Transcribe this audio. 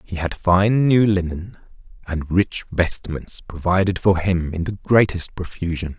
He had fine new linen, and rich vestments provided for him in the greatest profusion.